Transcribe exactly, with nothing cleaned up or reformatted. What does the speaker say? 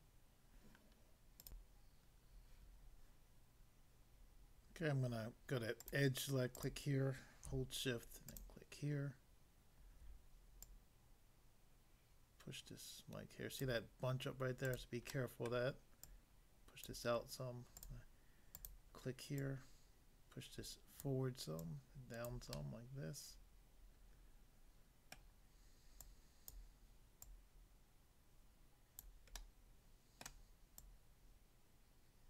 Okay, I'm going to go to edge select, click here, hold shift, and then click here. Push this mic here. See that bunch up right there? So be careful of that. Push this out some. Click here. Push this forward some, down some like this.